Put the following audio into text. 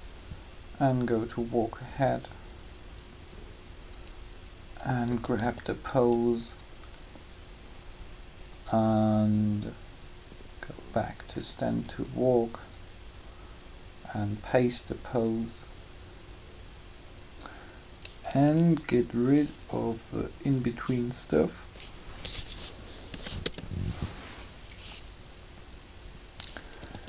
and go to walk ahead and grab the pose and go back to stand to walk and paste the pose and get rid of the in-between stuff.